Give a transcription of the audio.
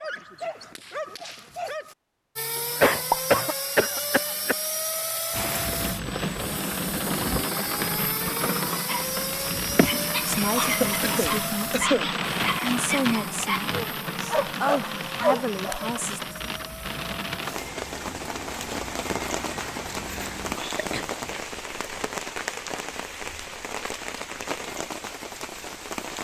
And so much sad. Oh, heavily passes.